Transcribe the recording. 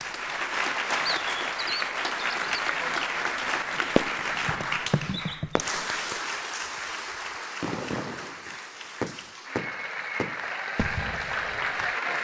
(no speech)